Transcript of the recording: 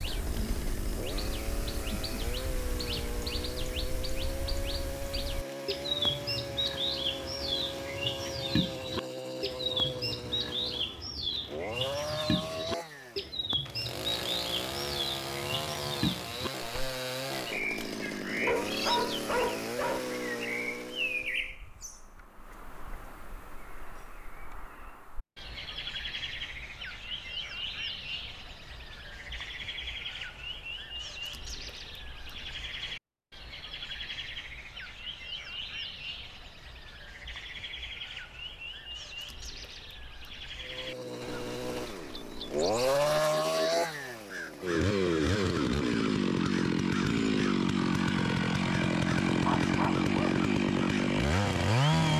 (no speech)